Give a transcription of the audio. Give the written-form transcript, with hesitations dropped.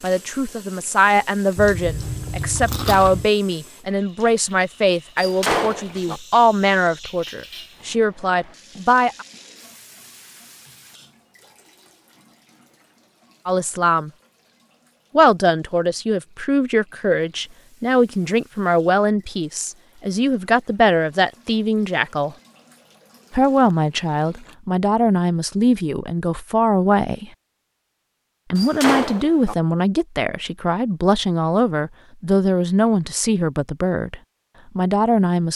by the truth of the Messiah and the Virgin, except thou obey me and embrace my faith, I will torture thee with all manner of torture. She replied, by al-Islam. Well done, Tortoise, you have proved your courage. Now we can drink from our well in peace, as you have got the better of that thieving jackal. Farewell, my child. My daughter and I must leave you and go far away. And what am I to do with them when I get there? She cried, blushing all over, though there was no one to see her but the bird. My daughter and I must